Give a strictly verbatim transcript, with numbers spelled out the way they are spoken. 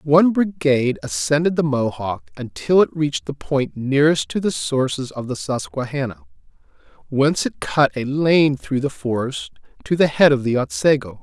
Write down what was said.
One brigade ascended the Mohawk until it reached the point nearest to the sources of the Susquehanna, whence it cut a lane through the forest to the head of the Otsego.